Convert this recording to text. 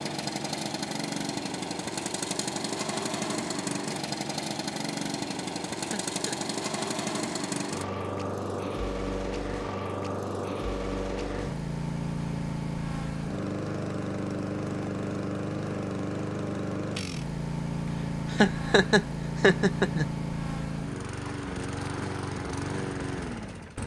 (no speech)